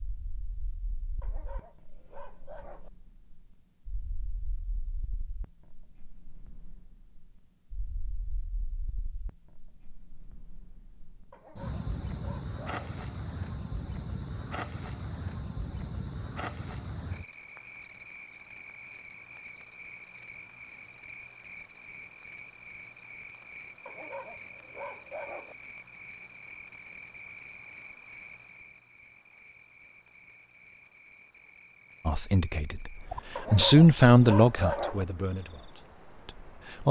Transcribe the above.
Arthur indicated, and soon found the log hut where the burner dwelt.